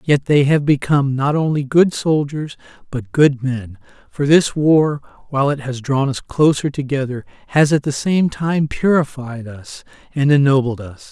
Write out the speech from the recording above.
Yet they have become not only good soldiers, but good men. For this war, while it has drawn us closer together, has at the same time purified us and ennobled us.